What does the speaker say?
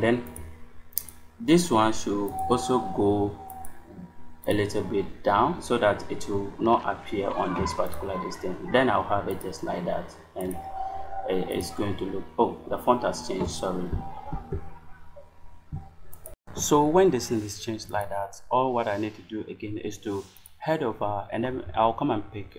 Then this one should also go a little bit down so that it will not appear on this particular distance. Then I'll have it just like that, and it's going to look, oh, the font has changed, sorry. So when this thing is changed like that, all what I need to do again is to head over, and then I'll come and pick